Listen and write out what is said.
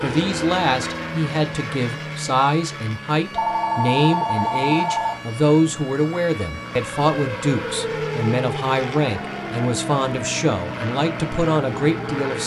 For these last, he had to give size and height, name and age of those who were to wear them. He had fought with dukes and men of high rank, and was fond of show, and liked to put on a great deal of